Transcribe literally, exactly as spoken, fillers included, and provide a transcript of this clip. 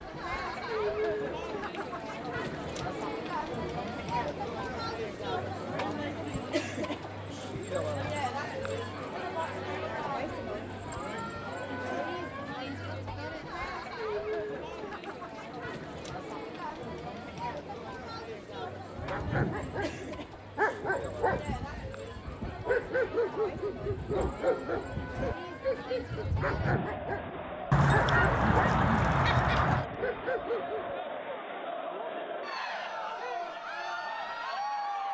(no speech)